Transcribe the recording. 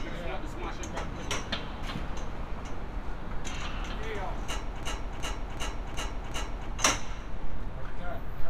(no speech)